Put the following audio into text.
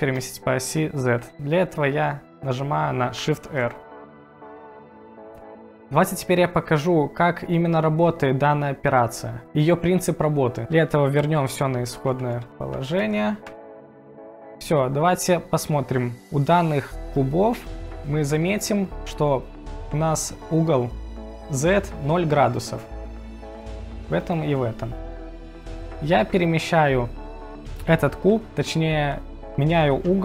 переместить по оси Z. Для этого я нажимаю на Shift-R. Давайте теперь я покажу, как именно работает данная операция, ее принцип работы. Для этого вернем все на исходное положение. Все, давайте посмотрим. У данных кубов мы заметим, что у нас угол Z 0 градусов. В этом и в этом. Я перемещаю этот куб, точнее меняю угол